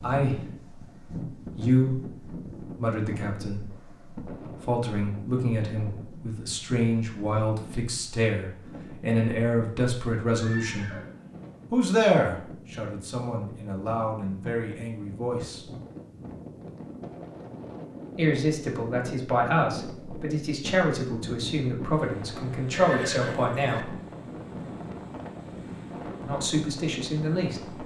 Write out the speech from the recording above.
You, muttered the captain, faltering, looking at him with a strange, wild, fixed stare and an air of desperate resolution. "Who's there?" shouted someone in a loud and very angry voice. Irresistible, that is, by us, but it is charitable to assume that Providence can control itself by now. Not superstitious in the least.